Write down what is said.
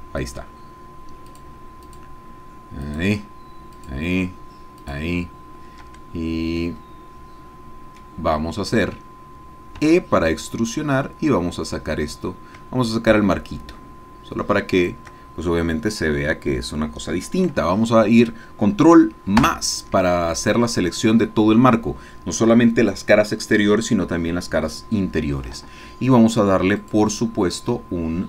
Ahí está. Ahí. Y vamos a hacer E para extrusionar y vamos a sacar esto. Vamos a sacar el marquito. Solo para que, pues obviamente se vea que es una cosa distinta. Vamos a ir control más para hacer la selección de todo el marco. No solamente las caras exteriores, sino también las caras interiores. Y vamos a darle, por supuesto, un